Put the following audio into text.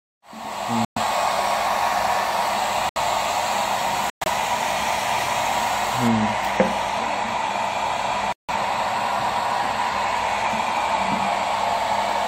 (no speech)